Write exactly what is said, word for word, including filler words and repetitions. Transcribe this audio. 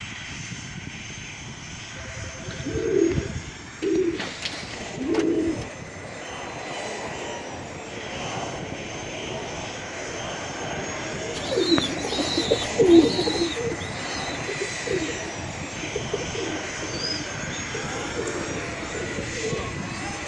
(no speech)